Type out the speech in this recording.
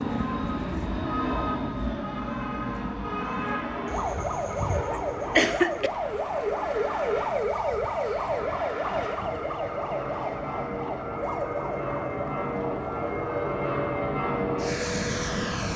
(no speech)